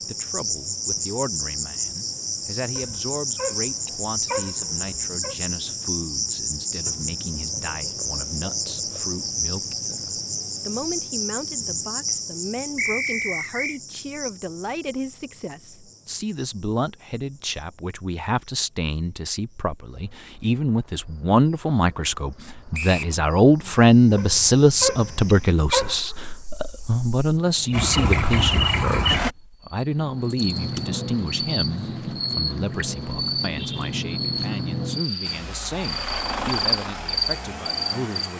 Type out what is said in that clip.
The trouble with the ordinary man is that he absorbs great quantities of nitrogenous foods instead of making his diet one of nuts, fruit, milk, etc. The moment he mounted the box, the men broke into a hearty cheer of delight at his success. See this blunt-headed chap, which we have to stain to see properly, even with this wonderful microscope. That is our old friend, the bacillus of tuberculosis. But unless you see the patient first, I do not believe you could distinguish him from the leprosy book. I and my shade companion soon began to sing. He was evidently affected by the odors which